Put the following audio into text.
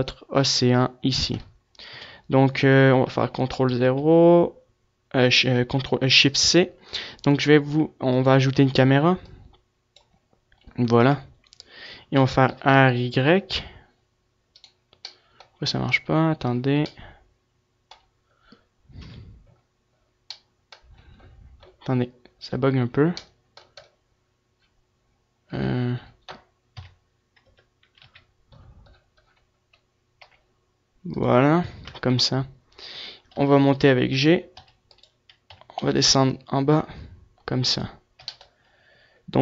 notre océan ici. Donc, on va faire CTRL 0, Shift C. Donc, on va ajouter une caméra. Voilà. Et on va faire RY. Pourquoi ça marche pas? Attendez. Attendez, ça bug un peu. Voilà, comme ça. On va monter avec G. On va descendre en bas, comme ça.